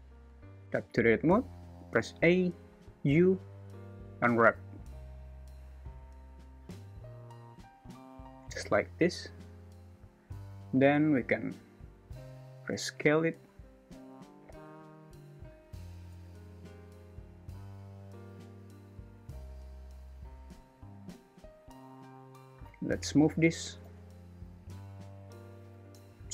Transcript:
Tap to the remote, press A, U, and wrap. Just like this. Then we can rescale it. Let's move this.